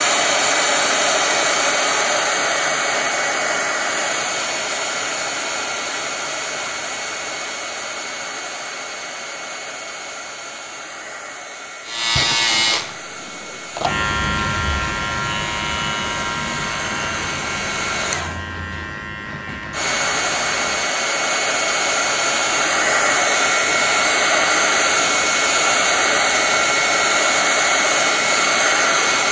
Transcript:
(no speech)